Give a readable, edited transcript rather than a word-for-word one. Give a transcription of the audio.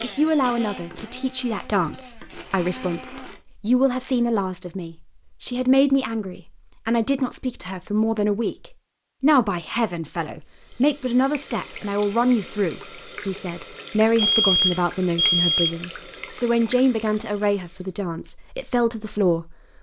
"If you allow another to teach you that dance," I responded, "you will have seen the last of me." She had made me angry, and I did not speak to her for more than a week. "Now, by heaven, fellow, make but another step and I will run you through," he said. Mary had forgotten about the note in her bosom, so when Jane began to array her for the dance, it fell to the floor,